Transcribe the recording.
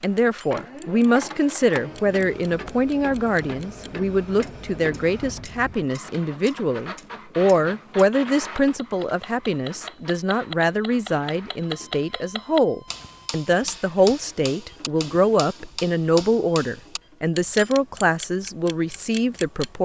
And therefore, we must consider whether in appointing our guardians we would look to their greatest happiness individually, or whether this principle of happiness does not rather reside in the state as a whole, and thus the whole state will grow up in a noble order, and the several classes will receive the proportionate